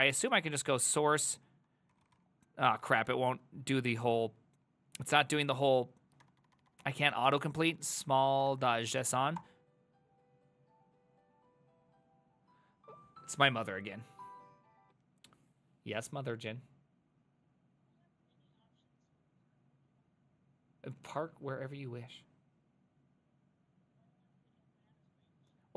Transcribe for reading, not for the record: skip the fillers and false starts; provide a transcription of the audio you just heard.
I assume I can just go source. Oh, crap. It won't do the whole... It's not doing the whole... I can't autocomplete. Small.json. It's my mother again. Yes, Mother Jin. Park wherever you wish.